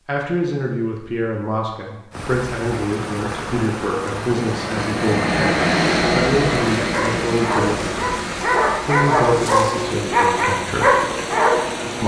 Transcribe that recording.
After his interview with Pierre in Moscow, Prince Andrew went to Petersburg on business as he told King felt the message of the country.